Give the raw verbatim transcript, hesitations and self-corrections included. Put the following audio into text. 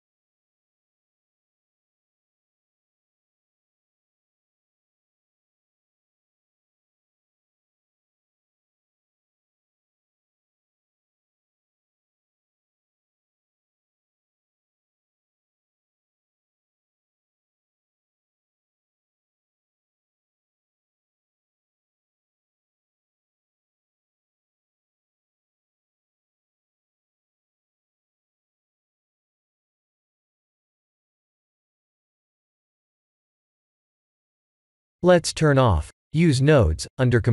Let's turn off Use Nodes under